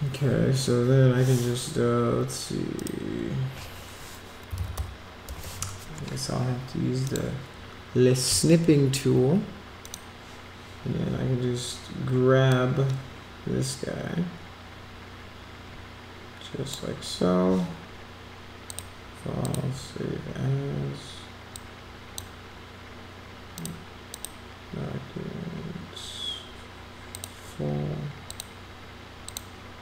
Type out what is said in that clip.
Okay, so then I can just, let's see. I guess I'll have to use the less snipping tool. And then I can just grab this guy. Just like so. File, save as. Documents. Full.